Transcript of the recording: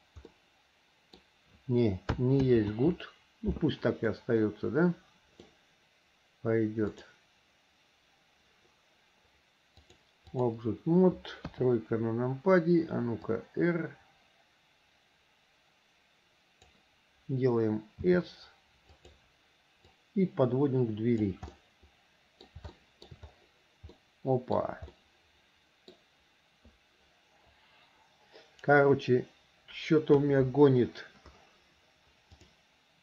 Не есть good. Ну пусть так и остается, да? Пойдет. Object mode. Тройка на нампаде. А ну-ка R. Делаем S. И подводим к двери. Опа. Короче, что-то у меня гонит